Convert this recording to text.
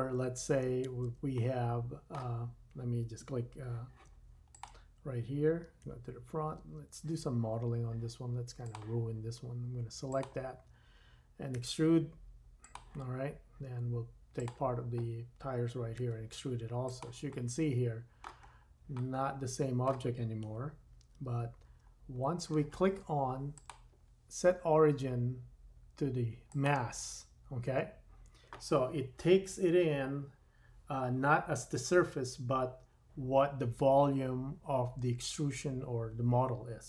let's say we have, let me just click right here, go to the front. Let's do some modeling on this one. Let's kind of ruin this one. I'm going to select that and extrude. All right, then we'll take part of the tires right here and extrude it also. As you can see here, not the same object anymore, but once we click on set origin to the mass, okay, so it takes it in not as the surface but what the volume of the extrusion or the model is.